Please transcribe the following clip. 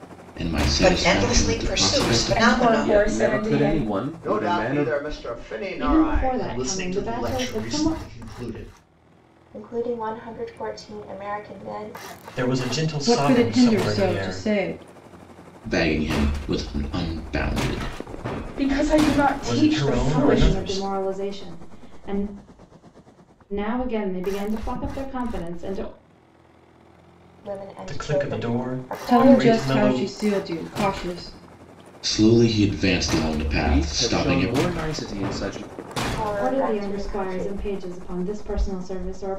And my but endlessly pursues phenomena. Never could anyone, no doubt neither Mr. Finney nor I, listening to the lecture recently concluded. Including 114 American men. There was a gentle sobbing somewhere in the air. To say? Bagging him with an unbounded. Because I do not teach the fruition of demoralization. And now again they began to pluck up their confidence and to... The click of the door. Tell him just how she sealed you, cautious. Slowly he advanced along the path, stopping at more nicety in such... Order the younger squires and pages upon this personal service or